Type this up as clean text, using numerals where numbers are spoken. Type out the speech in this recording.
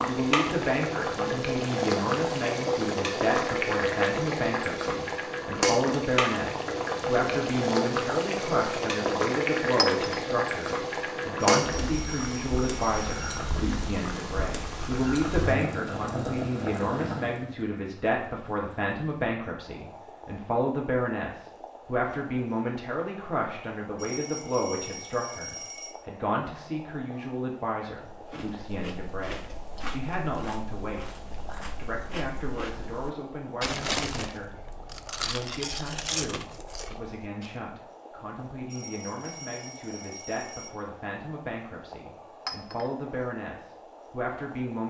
You will leave the bank containing the enormous magnitude of his debt before his banking bankruptcy, and follow the baronet, who after being momentarily crushed under the weight of the blows he struck her, had gone to seek her usual adviser, Lucien Debray. You will leave the banker contemplating the enormous magnitude of his debt before the phantom of bankruptcy, and follow the baroness, who after being momentarily crushed under the weight of the blow which had struck her, had gone to seek her usual adviser, Lucien Debray. She had not long to wait. Directly afterwards the door was opened wide enough to admit her, and when she had passed through, it was again shut. Contemplating the enormous magnitude of his debt before the phantom of bankruptcy, and followed the baroness, who after being momentarily